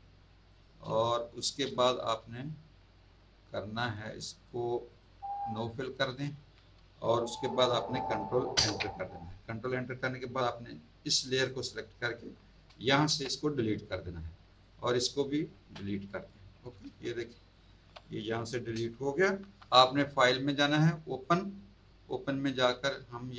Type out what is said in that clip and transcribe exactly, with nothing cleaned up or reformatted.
और उसके बाद आपने करना है इसको नो फिल कर दें और उसके बाद आपने कंट्रोल एंटर कर देना है। कंट्रोल एंटर करने के बाद आपने इस लेयर को सिलेक्ट करके यहाँ से इसको डिलीट कर देना है और इसको भी डिलीट कर दें। ओके, ये देखिए ये यहाँ से डिलीट हो गया। आपने फाइल में जाना है, ओपन ओपन में जाकर हम